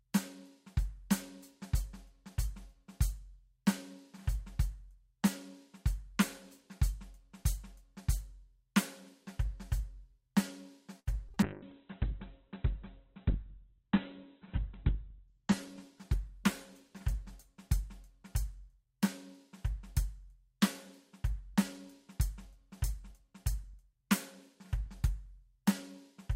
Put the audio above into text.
(no speech)